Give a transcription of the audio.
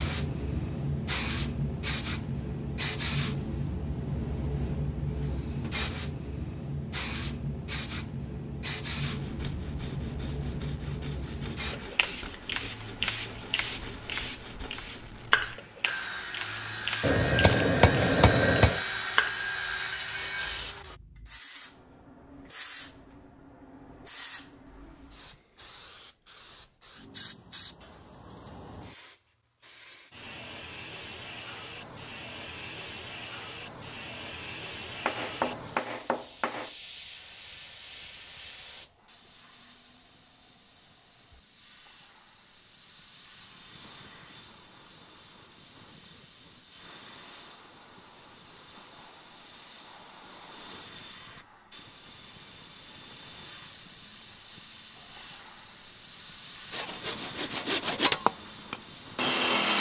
(no speech)